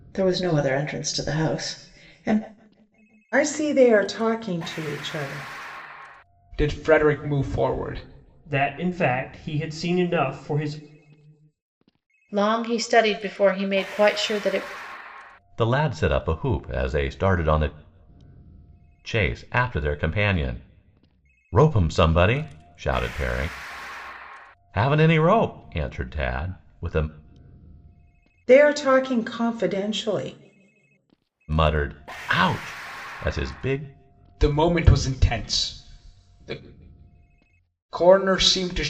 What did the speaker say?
There was no other entrance to the house, and I see they are talking to each other. Did Frederick move forward? That, in fact, he had seen enough for his... Long he studied before he made quite sure that it... The lads set up a hoop as they started on the chase after their companion. "Rope him, somebody!" shouted Perry. "Haven't any rope," answered Tad, with a... "They are talking confidentially," muttered "Ouch!" as his big... The moment was intense. The coroner seemed to